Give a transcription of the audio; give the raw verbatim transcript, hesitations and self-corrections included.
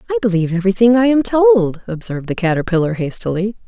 "I believe everything I am told," observed the caterpillar hastily.